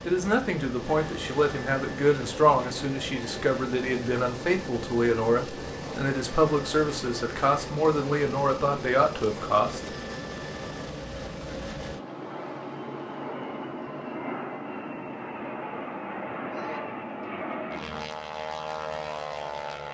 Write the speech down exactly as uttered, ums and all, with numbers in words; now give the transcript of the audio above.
It is nothing to the point that she let him have it good and strong as soon as she discovered that he had been unfaithful to Leonora, and that his public services had cost more than Leonora thought they ought to have cost.